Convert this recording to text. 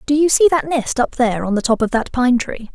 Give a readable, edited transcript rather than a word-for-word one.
Do you see that nest up there on the top of that pine tree?